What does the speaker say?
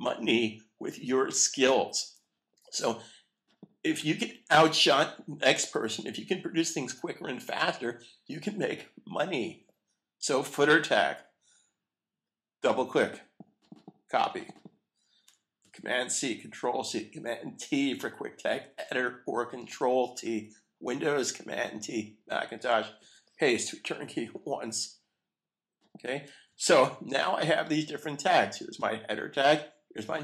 money with your skills. So if you can outshot the next person, if you can produce things quicker and faster, you can make money. So footer tag, double click, copy. Command C, Control C, Command T for quick tag editor or Control T. Windows, Command T, Macintosh, paste, return key once. Okay, so now I have these different tags. Here's my header tag, here's my